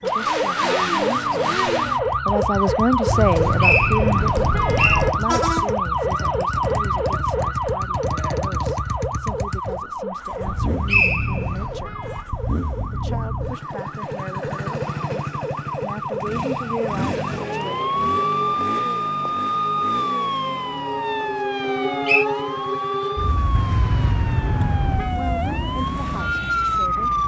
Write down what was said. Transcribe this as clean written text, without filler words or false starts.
But as I was going to say about feeling different, last ceiling says that there's always a good-sized party in the universe, simply because it seems to answer a need in human nature. The child pushed back her hair with her little hands, and after waiting to realize the situation, well, we went into the house, Mr. Sabre.